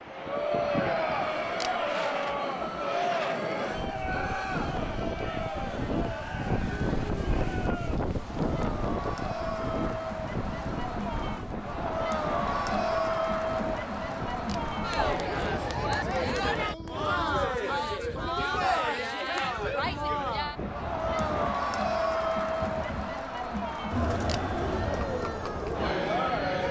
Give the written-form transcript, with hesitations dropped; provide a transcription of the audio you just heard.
(no speech)